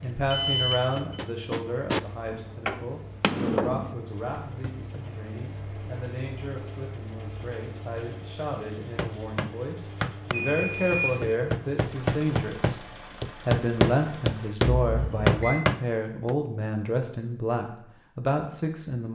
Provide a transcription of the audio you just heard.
And passing around the shoulder of the highest pinnacle, the rock was rapidly disintegrating, and the danger of slipping was great, I shouted in a warning voice, "Be very careful here, this is dangerous." Had been left at his door by a white-haired old man dressed in black, about 6 a.m.